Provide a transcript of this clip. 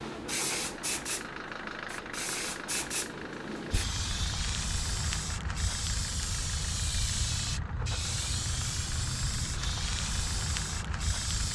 (no speech)